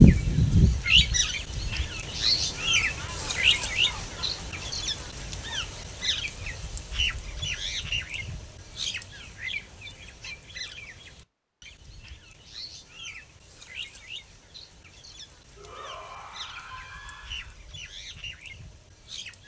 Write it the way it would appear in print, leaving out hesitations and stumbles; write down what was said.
(no speech)